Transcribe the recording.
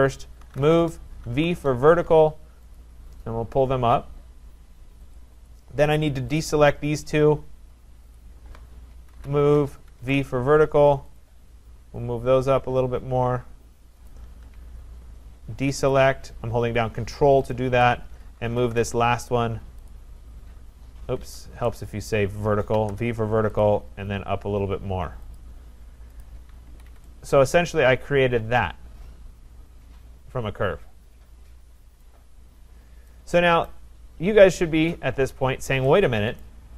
First, move V for vertical, and we'll pull them up. Then I need to deselect these two. Move V for vertical. We'll move those up a little bit more. Deselect. I'm holding down Control to do that, and move this last one. Oops, helps if you say vertical, V for vertical, and then up a little bit more. So essentially, I created that from a curve. So now, you guys should be, at this point, saying, wait a minute,